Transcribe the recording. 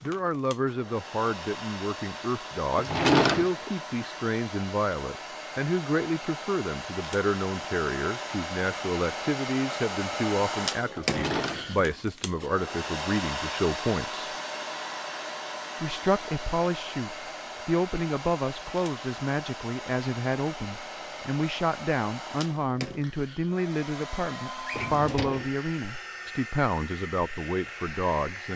There are lovers of the hard-bitten working earth dog who still keep these strains inviolate, and who greatly prefer them to the better-known terriers whose natural activities have been too often atrophied by a system of artificial breeding to show points. We struck a polished chute. The opening above us closed as magically as it had opened, and we shot down, unharmed, into a dimly lighted apartment far below the arena. 60 pounds is about the weight for dogs, and